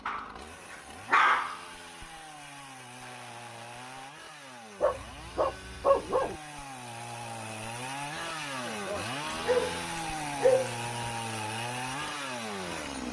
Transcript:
(no speech)